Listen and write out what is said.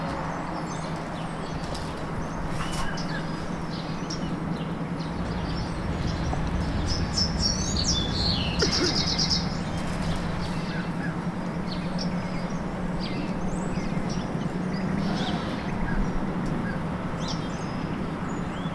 (no speech)